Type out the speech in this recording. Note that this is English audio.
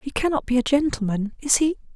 He cannot be a gentleman, is he?